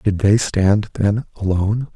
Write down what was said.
Did they stand then alone?